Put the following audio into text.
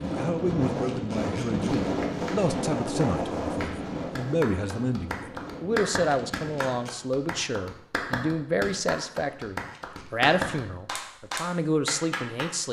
Her wing was broken by a heroic twin. Last Sabbath Semite told me, and Mary has the mending of it. The widow said I was coming along slow but sure, and doing very satisfactory. We're at a funeral. We're trying to go to sleep when you ain't sleeping.